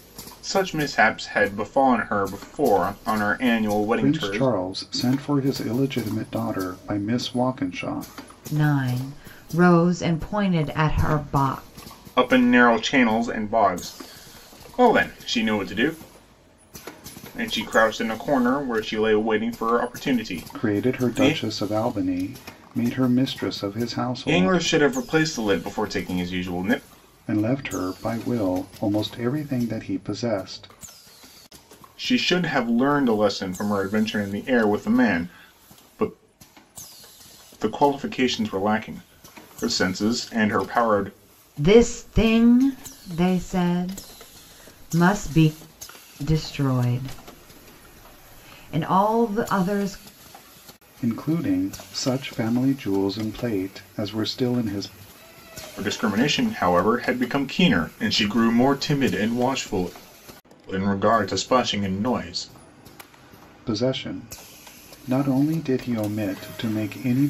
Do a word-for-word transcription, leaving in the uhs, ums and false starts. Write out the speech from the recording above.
Such mishaps had befallen her before on her annual wedding tour. Prince Charles sent for his illegitimate daughter by Miss Walkinshaw. nine. Rose and pointed at her box. Up in narrow channels and bogs. Well then, she knew what to do. And she crouched in a corner where she lay waiting for her opportunity. Created her Duchess the of Albany, made her mistress of his household. English should have replaced the lid before taking his usual nip. And left her, by will, almost everything that he possessed. She should have learned a lesson from her adventure in the air with the man, but the qualifications were lacking. Her senses and her power. This thing, they said, must be destroyed. And all the others, including such family jewels and plate as were still in his. Her discrimination, however, had become keener, and she grew more timid and watchful in regard to splashing and noise. Possession. Not only did he omit to make any